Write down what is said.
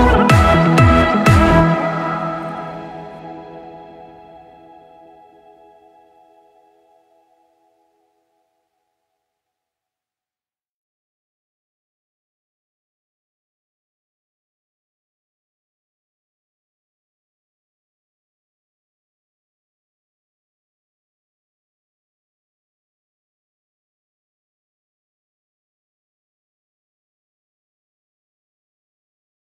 (no speech)